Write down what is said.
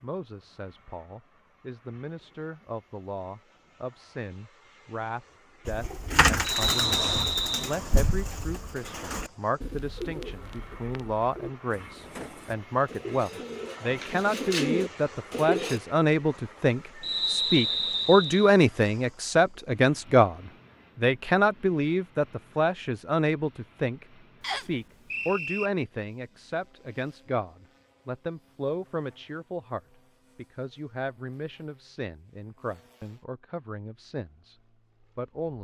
Moses, says Paul, is the minister of the law, of sin, wrath, death, and condemnation. Let every true Christian mark the distinction between law and grace, and mark it well. They cannot believe that the flesh is unable to think, speak, or do anything except against God. They cannot believe that the flesh is unable to think, speak, or do anything except against God. Let them flow from a cheerful heart, because you have remission of sin in Christ, or covering of sins, but only